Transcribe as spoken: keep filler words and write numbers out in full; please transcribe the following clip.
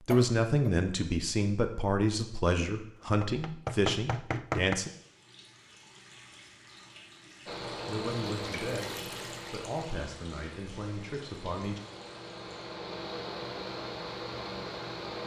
There was nothing then to be seen but parties of pleasure, hunting, fishing, dancing. Nobody went to bed, but all passed the night in playing tricks upon each other.